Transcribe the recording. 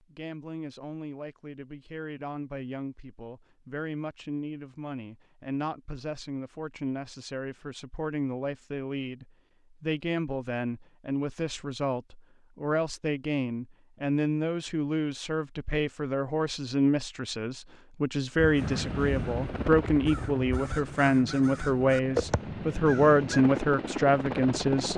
Gambling is only likely to be carried on by young people, very much in need of money, and not possessing the fortune necessary for supporting the life they lead. They gamble then, and with this result, or else they gain, and then those who lose serve to pay for their horses and mistresses, which is very disagreeable, broken equally with her friends and with her ways, with her words and with her extravagances.